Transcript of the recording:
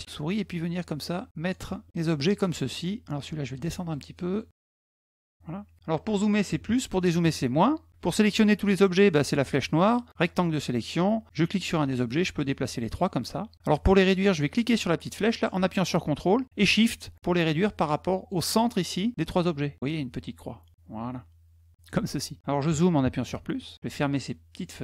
souris et puis venir comme ça, mettre les objets comme ceci. Alors celui-là, je vais le descendre un petit peu. Voilà. Alors pour zoomer, c'est plus, pour dézoomer, c'est moins. Pour sélectionner tous les objets, c'est la flèche noire, rectangle de sélection, je clique sur un des objets, je peux déplacer les 3 comme ça. Alors pour les réduire, je vais cliquer sur la petite flèche là, en appuyant sur CTRL et SHIFT pour les réduire par rapport au centre ici des 3 objets. Vous voyez, une petite croix. Voilà. Comme ceci. Alors je zoome en appuyant sur plus, je vais fermer ces petites fenêtres.